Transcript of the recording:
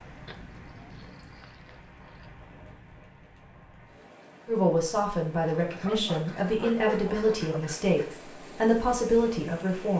Approval was softened by the recognition of the inevitability of mistakes and the possibility of reform.